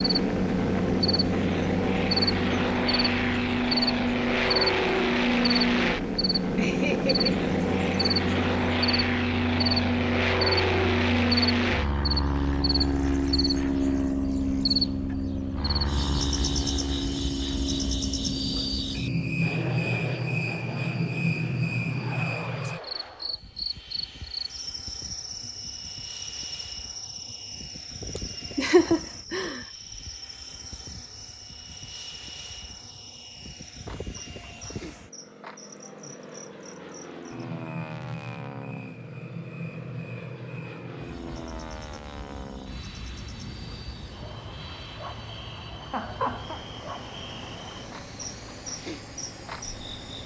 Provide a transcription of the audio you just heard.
(no speech)